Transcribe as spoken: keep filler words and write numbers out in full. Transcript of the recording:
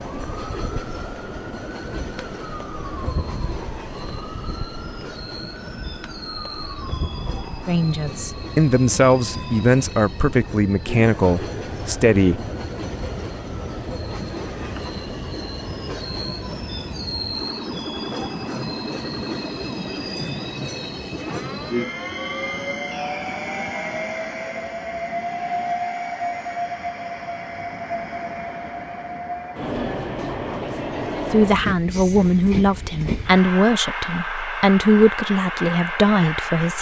Ranges. In themselves, events are perfectly mechanical, steady. Through the hand of a woman who loved him and worshipped him, and who would gladly have died for his